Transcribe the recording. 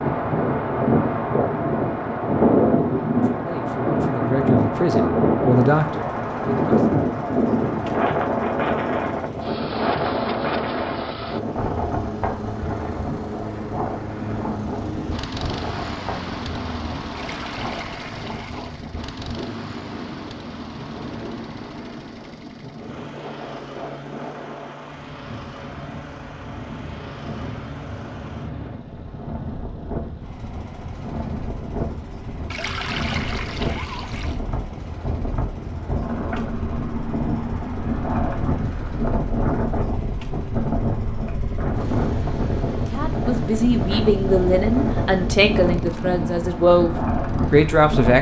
Too late for reaching the director of the prison, or the doctor, or the president. Was busy weaving the linen, untangling the threads as it wove. Great drops of